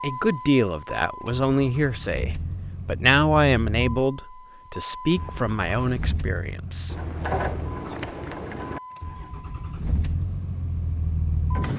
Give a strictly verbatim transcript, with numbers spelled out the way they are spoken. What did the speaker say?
A good deal of that was only hearsay, but now I am enabled to speak from my own experience.